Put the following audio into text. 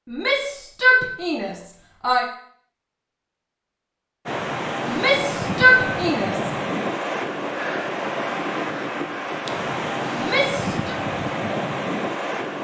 Mr. Penis, Mr. Penis.